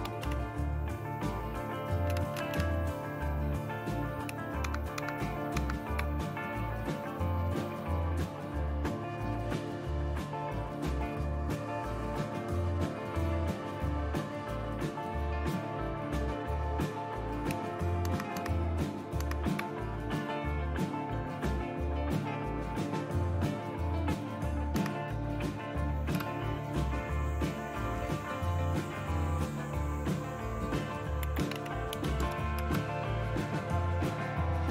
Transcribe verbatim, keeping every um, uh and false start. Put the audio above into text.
(no speech)